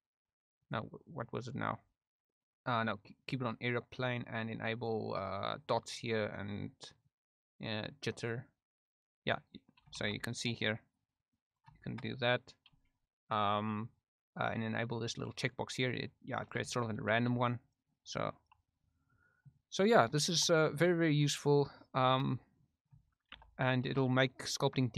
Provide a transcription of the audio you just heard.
No, what was it now? No, keep it on airplane and enable dots here and jitter. Yeah, so you can see here, you can do that. And enable this little checkbox here. It creates sort of a random one. So yeah, this is very, very useful, and it'll make sculpting